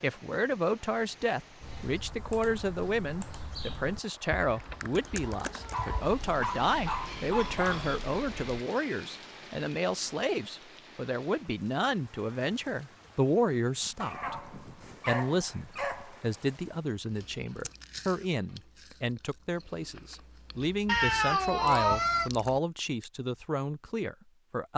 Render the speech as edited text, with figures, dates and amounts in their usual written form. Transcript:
If word of Otar's death reached the quarters of the women, the Princess Charo would be lost. But Otar dying, they would turn her over to the warriors and the male slaves, for there would be none to avenge her. The warriors stopped and listened, as did the others in the chamber, her in, and took their places, leaving the central aisle from the Hall of Chiefs to the throne clear for